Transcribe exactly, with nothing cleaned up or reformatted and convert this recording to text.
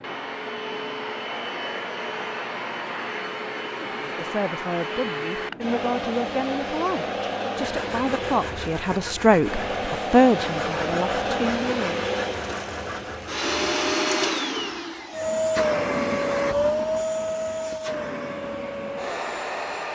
The service I had been in regard to Yevgeny Nikolaevich. Just at five o'clock she had had a stroke, a third she's had in the last two years.